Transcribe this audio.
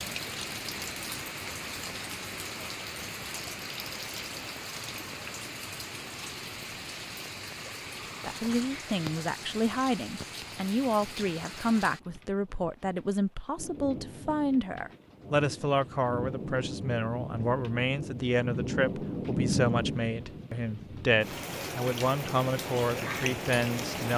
That little thing was actually hiding, and you all three have come back with the report that it was impossible to find her. Let us fill our car with a precious mineral, and what remains at the end of the trip will be so much made. Him dead, and with one common accord, the three friends